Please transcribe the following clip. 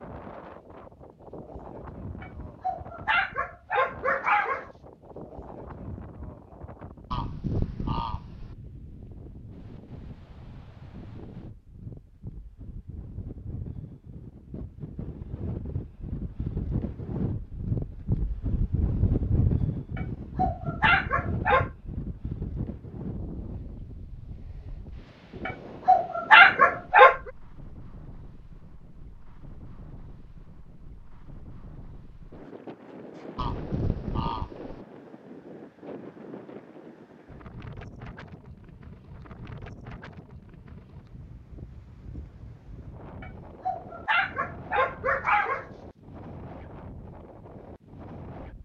(no speech)